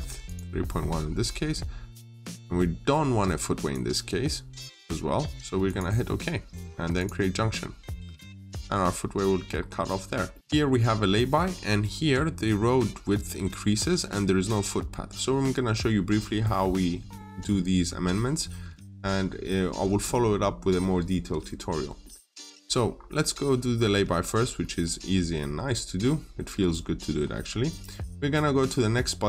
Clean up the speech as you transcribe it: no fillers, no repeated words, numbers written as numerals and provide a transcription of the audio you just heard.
3.1 in this case. And we don't want a footway in this case as well. So we're gonna hit OK and then create junction. And our footway will get cut off there. Here we have a lay-by, and here the road width increases and there is no footpath. So I'm gonna show you briefly how we do these amendments, and I will follow it up with a more detailed tutorial. So let's go do the lay-by first, which is easy and nice to do. It feels good to do it actually. We're gonna go to the next button